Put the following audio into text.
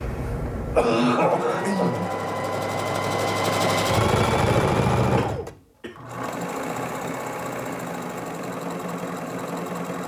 (no speech)